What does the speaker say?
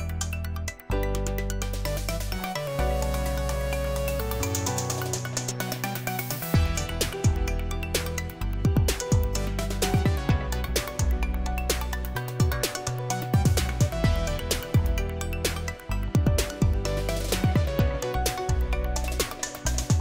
(no speech)